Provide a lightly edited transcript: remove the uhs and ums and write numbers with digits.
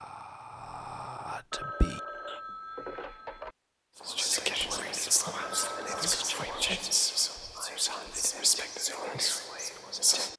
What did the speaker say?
to beat. Just get racist clowns and able to join changes.